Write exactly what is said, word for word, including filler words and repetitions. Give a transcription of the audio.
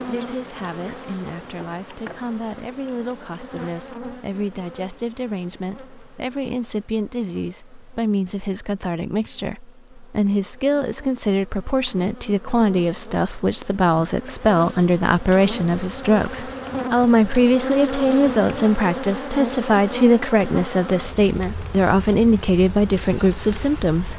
It is his habit in afterlife to combat every little costiveness, every digestive derangement, every incipient disease by means of his cathartic mixture, and his skill is considered proportionate to the quantity of stuff which the bowels expel under the operation of his drugs. All of my previously obtained results in practice testify to the correctness of this statement. They are often indicated by different groups of symptoms.